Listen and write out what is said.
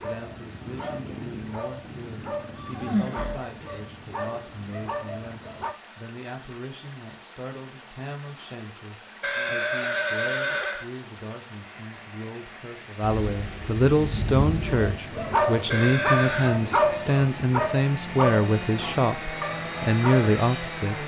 Dança explica-me que morph evitou ciphers could not be made less than the apparition that startled Tam O'Shanter as he glared through the darkness into the old kirk of Alloway. The little stone church which Nathan attends stands in the same square with his shop, and nearly opposite